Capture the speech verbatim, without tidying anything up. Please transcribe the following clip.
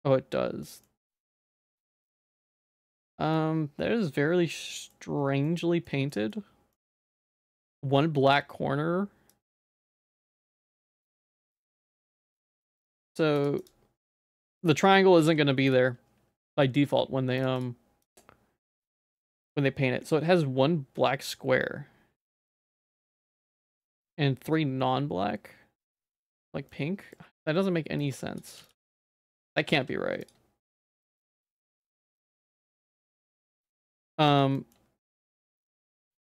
Oh, it does. Um, that is very strangely painted. One black corner. So the triangle isn't going to be there by default when they um when they paint it. So it has one black square and three non-black, like pink. That doesn't make any sense. That can't be right. Um